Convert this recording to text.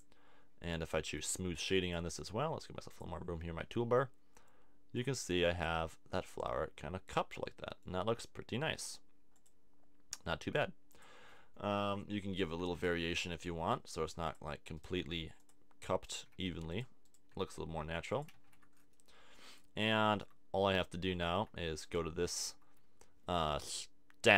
And if I choose smooth shading on this as well, let's give myself a little more room here in my toolbar. You can see I have that flower kind of cupped like that, and that looks pretty nice. Not too bad. You can give a little variation if you want, so it's not like completely cupped evenly. Looks a little more natural. And all I have to do now is go to this stem